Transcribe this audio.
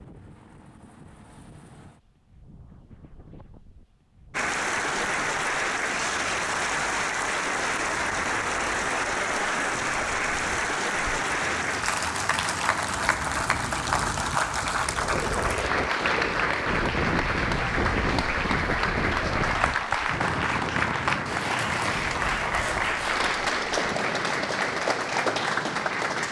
(no speech)